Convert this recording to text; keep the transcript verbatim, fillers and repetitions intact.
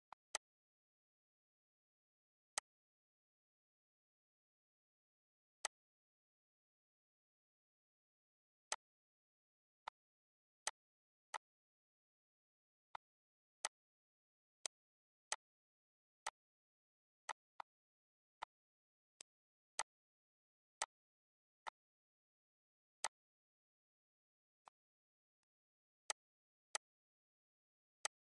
(no speech)